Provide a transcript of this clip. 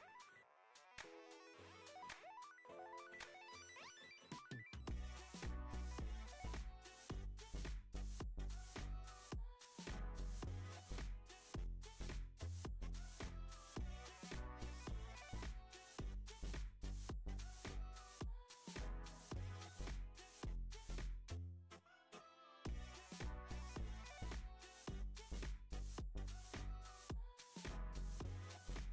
(no speech)